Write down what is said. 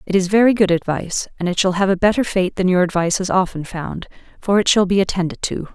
It is very good advice, and it shall have a better fate than your advice has often found, for it shall be attended to.